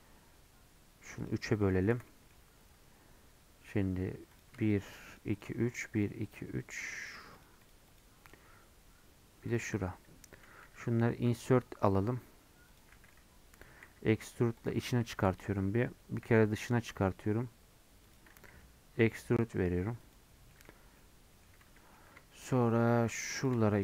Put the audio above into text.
Şunu 3'e bölelim. Şimdi 1, 2, 3, 1, 2, 3. Bir de şura. Şunları insert alalım. Extrude ile içine çıkartıyorum bir kere dışına çıkartıyorum. Extrude veriyorum. Sonra şuralara